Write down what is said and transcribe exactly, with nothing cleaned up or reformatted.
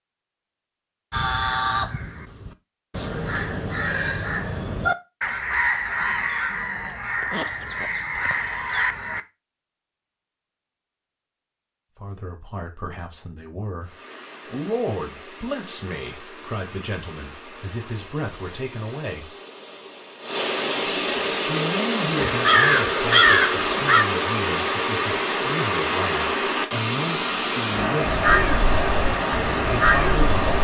Farther apart perhaps than they were. "Lord bless me!" cried the gentleman, as if his breath were taken away. For a man who had been out of practice for so many years, it was extremely loud, and most terrific. He tottered